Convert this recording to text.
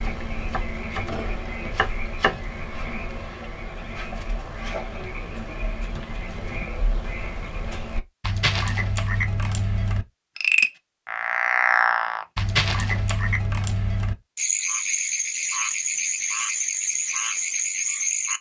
(no speech)